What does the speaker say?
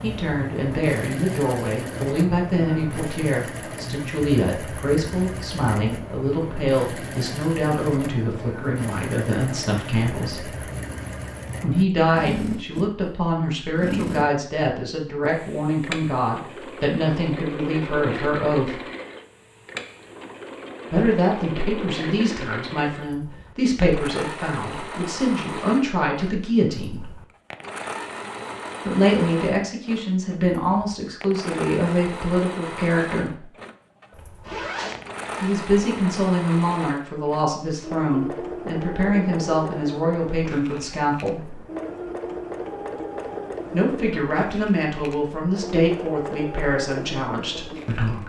He turned, and there, in the doorway, holding back the heavy portiere, stood Juliet, graceful, smiling, a little pale, this no doubt owing to the flickering light of the unsnuffed candles. When he died, she looked upon her spiritual guide's death as a direct warning from God that nothing could relieve her of her oath. Better that than papers in these times, my friend. These papers, if found, would send you untried to the guillotine. But lately, the executions had been almost exclusively of a political character. He was busy consoling the monarch for the loss of his throne, and preparing himself and his royal patron for the scaffold. No figure wrapped in a mantle will from this day forth leave Paris unchallenged.